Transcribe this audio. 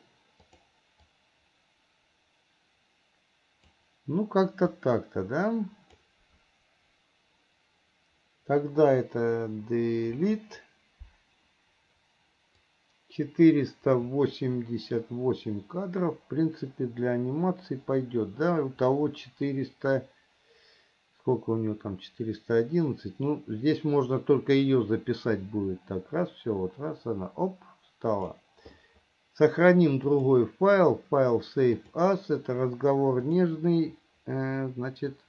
Ну, как-то так-то, да? Тогда это delete 488 кадров. В принципе, для анимации пойдет. Да, у того 400... Сколько у него там? 411. Ну, здесь можно только ее записать будет. Так, раз, все, вот раз она, оп, стала. Сохраним другой файл. Файл save as. Это разговор нежный. Значит,